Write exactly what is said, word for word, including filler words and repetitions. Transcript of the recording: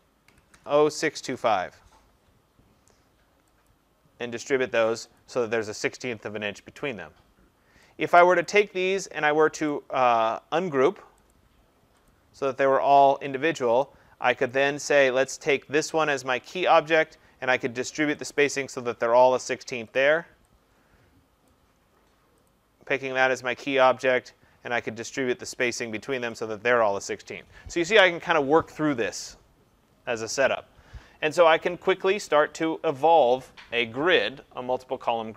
zero six two five. And distribute those so that there's a sixteenth of an inch between them. If I were to take these and I were to uh, ungroup so that they were all individual, I could then say, let's take this one as my key object, and I could distribute the spacing so that they're all a sixteenth there. Picking that as my key object, and I could distribute the spacing between them so that they're all a sixteenth. So you see I can kind of work through this as a setup. And so I can quickly start to evolve a grid, a multiple column